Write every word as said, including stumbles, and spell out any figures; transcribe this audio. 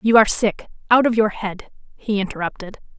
"You are sick, out of your head," he interrupted.